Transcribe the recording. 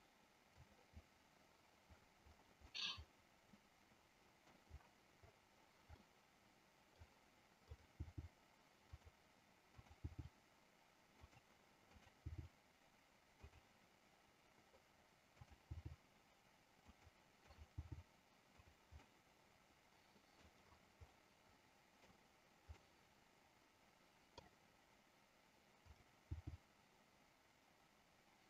(no speech)